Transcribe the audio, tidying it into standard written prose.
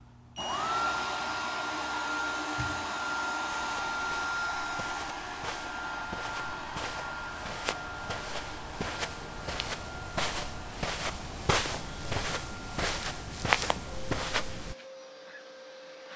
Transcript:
(no speech)